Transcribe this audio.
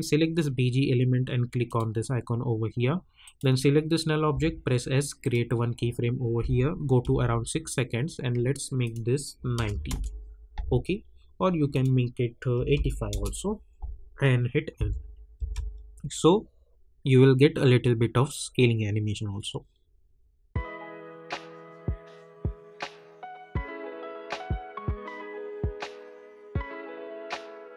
select this BG element and click on this icon over here. Then select this null object, press S, create one keyframe over here, go to around 6 seconds and let's make this 90. Okay, or you can make it 85 also and hit N. So you will get a little bit of scaling animation also.